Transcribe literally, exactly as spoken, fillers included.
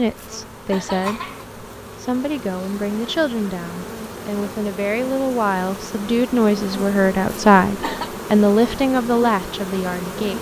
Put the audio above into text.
minutes, they said. Somebody go and bring the children down. And within a very little while subdued noises were heard outside, and the lifting of the latch of the yard gate.